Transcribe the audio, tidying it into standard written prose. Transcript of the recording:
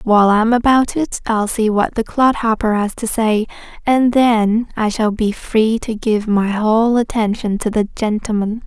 While I'm about it, I'll see what the clodhopper has to say, and then I shall be free to give my whole attention to the gentleman.